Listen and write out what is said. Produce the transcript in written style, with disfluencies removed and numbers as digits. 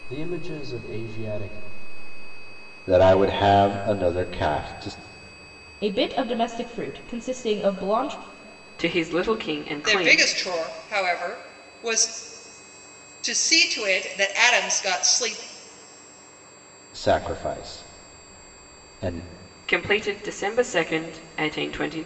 The images of Asiatic. That I would have another calf. A bit of domestic fruit consisting of blonde. To his little king and queen. Their biggest chore, however, was to see to it that Adams got sleep. Sacrifice. And completed December 2nd, 1820.